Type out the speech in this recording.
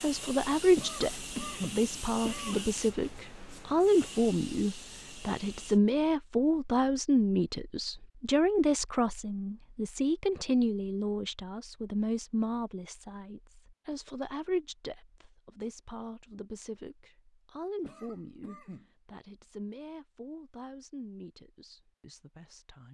As for the average depth of this part of the Pacific, I'll inform you that it's a mere 4,000 meters. During this crossing, the sea continually launched us with the most marvelous sights. As for the average depth of this part of the Pacific, I'll inform you that it's a mere 4,000 meters. Is the best time.